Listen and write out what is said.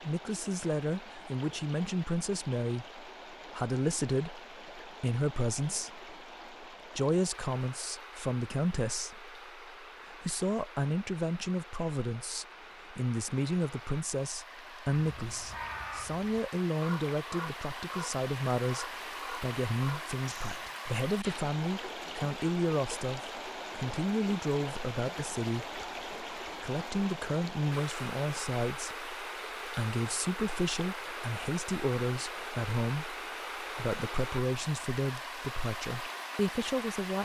Nicholas's letter, in which he mentioned Princess Mary, had elicited, in her presence, joyous comments from the Countess, who saw an intervention of Providence in this meeting of the Princess and Nicholas. Sonia alone directed the practical side of matters by getting things packed. The head of the family, Count Ilya Rostov, continually drove about the city, collecting the current rumours from all sides, and gave superficial and hasty orders at home about the preparations for their departure. The official was